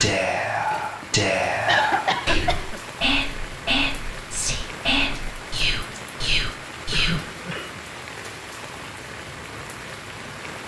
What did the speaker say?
(no speech)